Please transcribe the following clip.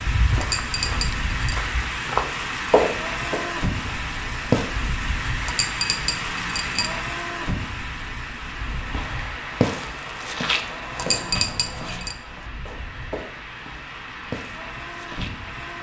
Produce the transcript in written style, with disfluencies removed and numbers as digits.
(no speech)